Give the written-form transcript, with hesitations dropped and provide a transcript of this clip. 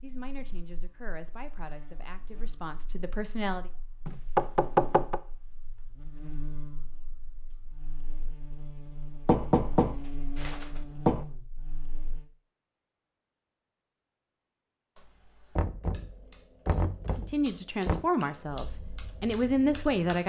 These minor changes occur as byproducts of active response to the personality. Continued to transform ourselves, and it was in this way that I